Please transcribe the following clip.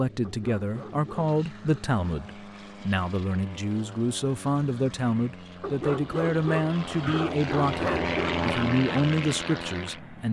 collected together are called the Talmud. Now the learned Jews grew so fond of their Talmud that they declared a man to be a blockhead if he knew only the scriptures